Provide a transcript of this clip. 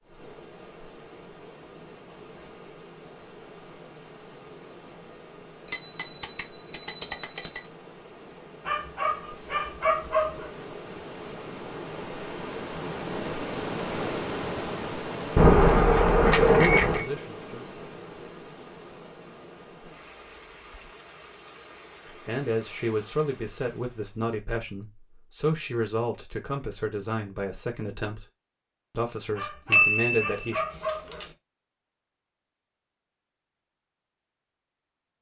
And as she was sorely beset with this naughty passion, so she resolved to compass her design by a second attempt. Officers, and commanded that he